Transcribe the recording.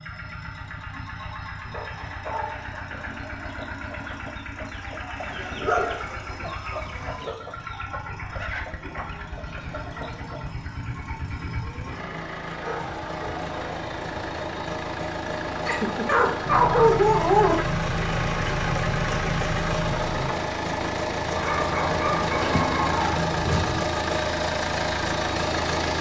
(no speech)